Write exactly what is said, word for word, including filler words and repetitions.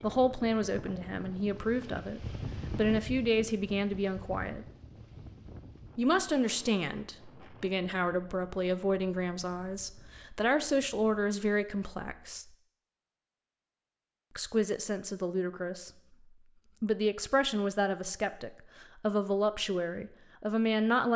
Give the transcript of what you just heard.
The whole plan was open to him, and he approved of it. But in a few days he began to be unquiet. "You must understand," began Howard abruptly, avoiding Graham's eyes, "that our social order is very complex." Exquisite sense of the ludicrous. But the expression was that of a skeptic, of a voluptuary, of a man not